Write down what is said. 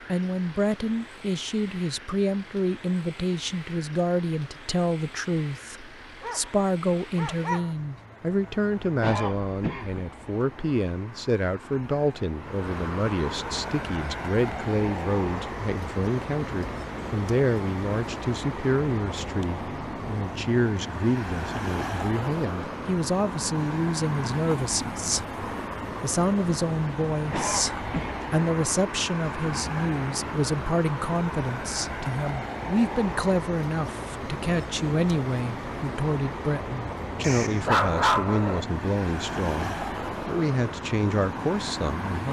And when Breton issued his peremptory invitation to his guardian to tell the truth, Spargo intervened. I returned to Mazalan and at 4 p.m. set out for Dalton over the muddiest, stickiest red clay roads I ever encountered. From there we marched to Superior Street, where cheers greeted us with every hand. He was obviously losing his nervousness. The sound of his own voice and the reception of his news was imparting confidence to him. "We've been clever enough to catch you anyway," retorted Breton. Fortunately for us, the wind wasn't blowing strong, but we had to change our course some